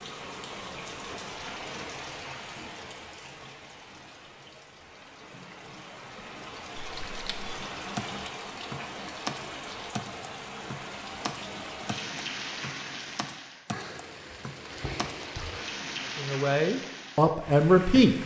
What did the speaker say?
Away. Up and repeat.